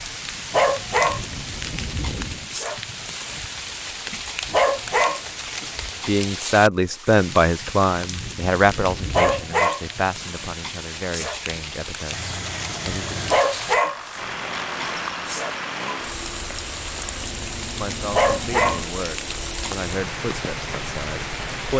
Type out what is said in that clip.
Being sadly spent by his climb, they had a rapid altercation in which they fastened upon each other very strange epithets. Myself completely in work when I heard footsteps outside.